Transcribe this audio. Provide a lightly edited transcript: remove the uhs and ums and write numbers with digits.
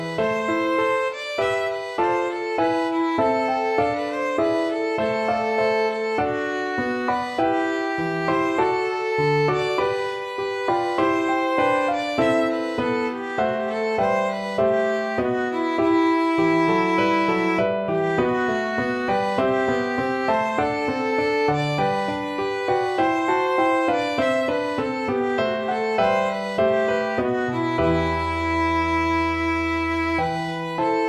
(no speech)